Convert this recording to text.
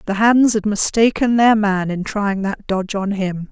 The hands had mistaken their man in trying that dodge on him.